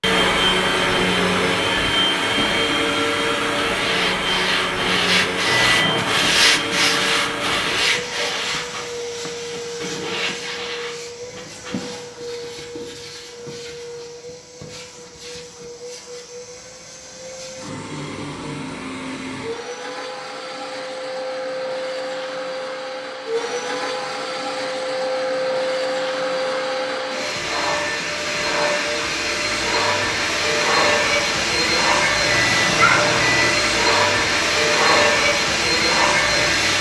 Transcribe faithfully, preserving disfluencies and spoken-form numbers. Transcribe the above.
(no speech)